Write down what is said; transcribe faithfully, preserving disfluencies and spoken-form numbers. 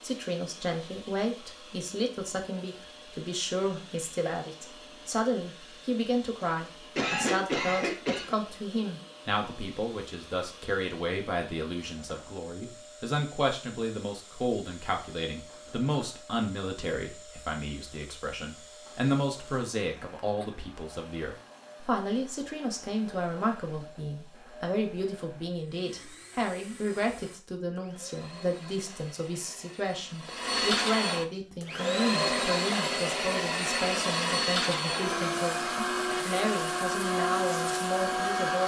Citrinus gently waved his little sucking beak to be sure he still had it. Suddenly he began to cry. A sad thought had come to him. Now the people, which is thus carried away by the illusions of glory, is unquestionably the most cold and calculating, the most unmilitary, if I may use the expression, and the most prosaic of all the peoples of the earth. Finally, Citrinus came to a remarkable being, a very beautiful being indeed. Harry regretted to the nuncio the distance of his situation, which rendered it inconvenient for him to expose this person in the defense of the Christian church. Mary was now once more pleased